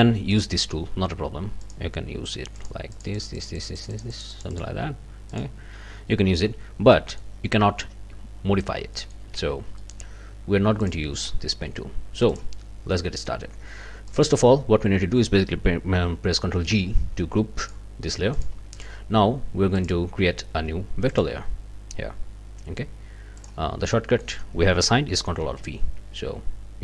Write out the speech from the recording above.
And use this tool, not a problem. You can use it like this, something like that. Okay? You can use it, but you cannot modify it. So we're not going to use this pen tool. So let's get it started. First of all, what we need to do is basically press Ctrl G to group this layer. Now we're going to create a new vector layer here. Okay, the shortcut we have assigned is Ctrl Alt V. So